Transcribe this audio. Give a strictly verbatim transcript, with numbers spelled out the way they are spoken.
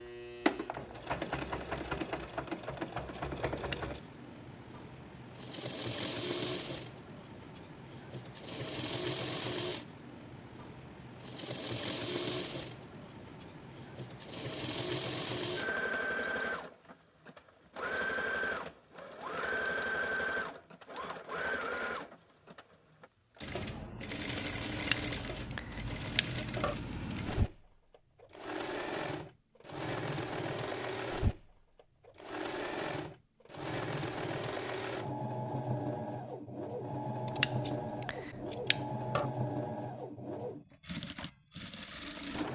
(no speech)